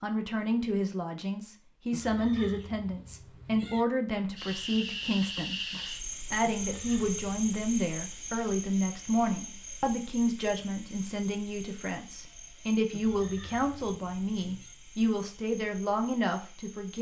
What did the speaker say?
On returning to his lodgings, he summoned his attendants, and ordered them to proceed to Kingston, adding that he would join them there early the next morning. "I applaud the king's judgment in sending you to France, and if you will be counselled by me, you will stay there long enough to forget